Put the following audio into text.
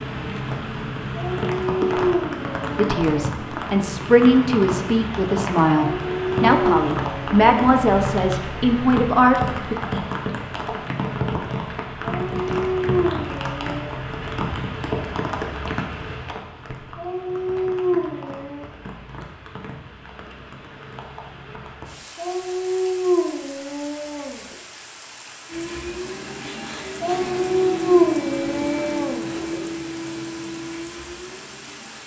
The tears, and springing to his feet with a smile. Now, Polly, Mademoiselle says, in point of art,